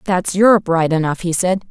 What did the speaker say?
That's Europe right enough, he said.